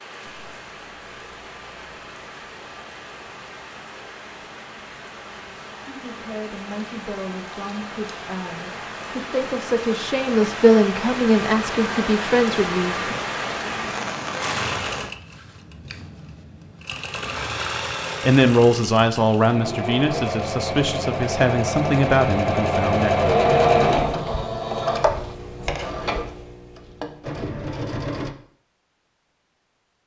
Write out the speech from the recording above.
Heard a mighty billow with John could think of such a shameless villain coming and asking to be friends with me. And then rolls his eyes all around Mr. Venus as if suspicious of his having something about him to be found out.